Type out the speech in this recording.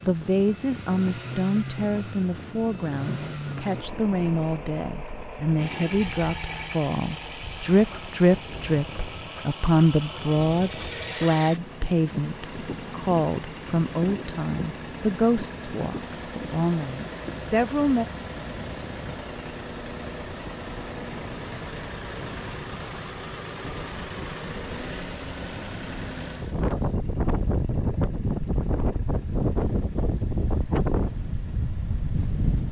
The vases on the stone terrace in the foreground catch the rain all day, and their heavy drops fall, drip, drip, drip, upon the broad flagged pavement, called from old time the Ghost's Walk. All night several men